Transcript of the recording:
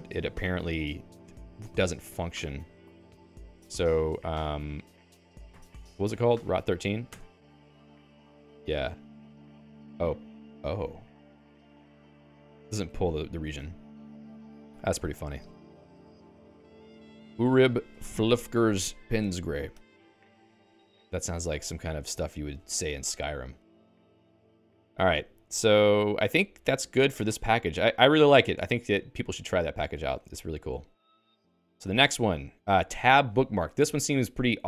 it apparently doesn't function. So, what was it called? Rot 13? Yeah. Oh. Doesn't pull the region. That's pretty funny. Urib Flifger's Pinsgray. That sounds like some kind of stuff you would say in Skyrim. Alright, so I think that's good for this package. I really like it. I think that people should try that package out. It's really cool. So the next one, tab bookmark. This one seems pretty